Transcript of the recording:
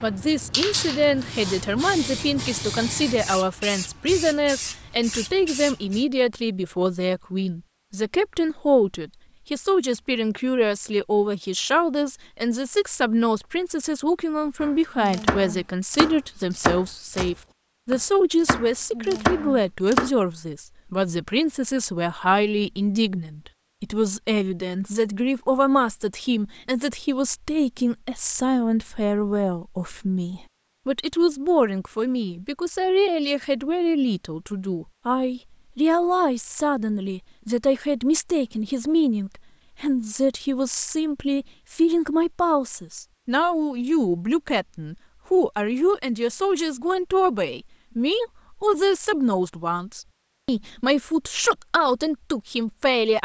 But this incident had determined the Pinkies to consider our friends prisoners and to take them immediately before their queen. The captain halted, his soldiers peering curiously over his shoulders, and the 6 Snub-nosed princesses looking on from behind, where they considered themselves safe. The soldiers were secretly glad to observe this, but the princesses were highly indignant. It was evident that grief overmastered him and that he was taking a silent farewell of me. But it was boring for me, because I really had very little to do. I realized suddenly that I had mistaken his meaning and that he was simply feeling my pulses. Now you, Blue Captain, who are you and your soldiers going to obey? Me or the Snub-nosed ones? My foot shot out and took him fairly